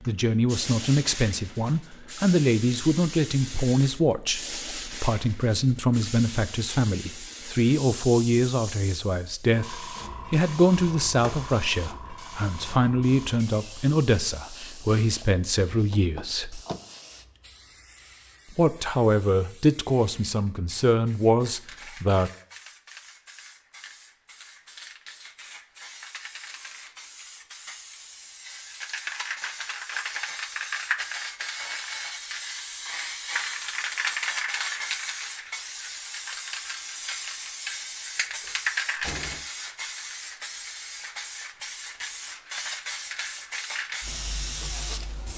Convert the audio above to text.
The journey was not an expensive one, and the ladies would not let him pawn his watch, parting present from his benefactor's family. 3 or 4 years after his wife's death, he had gone to the south of Russia and finally turned up in Odessa, where he spent several years. What, however, did cause me some concern was that